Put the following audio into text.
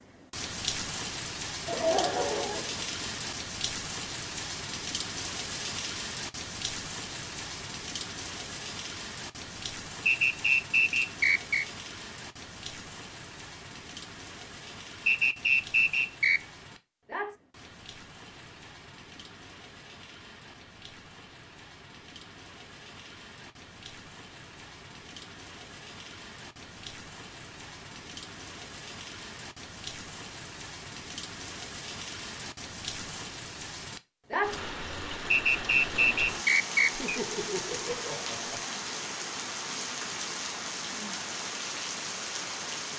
(no speech)